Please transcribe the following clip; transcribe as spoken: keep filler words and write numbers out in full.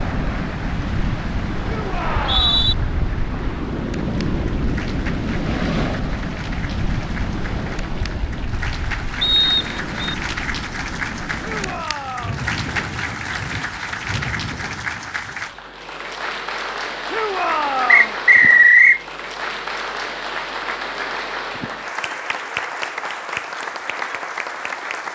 (no speech)